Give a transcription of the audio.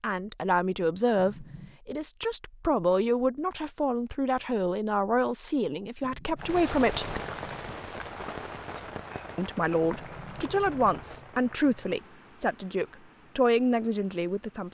and, allow me to observe, it is just probable you would not have fallen through that hole in our royal ceiling if you had kept away from it. "And, my lord, to tell at once, and truthfully," said the Duke, toying negligently with the thumb